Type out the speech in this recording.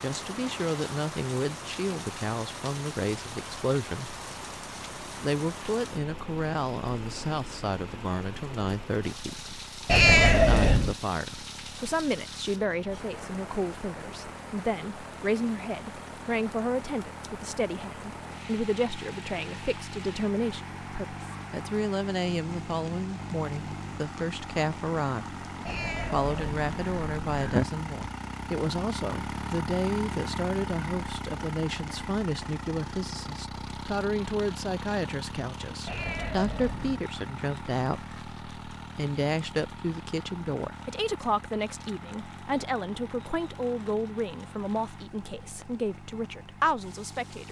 just to be sure that nothing would shield the cows from the rays of the explosion. They were put in a corral on the south side of the barn until 9:30 p.m. the night of the fire. For some minutes she buried her face in her cold fingers, and then, raising her head, rang for her attendants with a steady hand, and with a gesture betraying a fixed determination of purpose. At 3:11 a.m. the following morning, the first calf arrived, followed in rapid order by a dozen more. It was also the day that started a host of the nation's finest nuclear physicists tottering towards psychiatrist couches. Dr. Peterson jumped out and dashed up through the kitchen door. At 8 o'clock the next evening, Aunt Ellen took her quaint old gold ring from a moth-eaten case and gave it to Richard. Thousands of spectators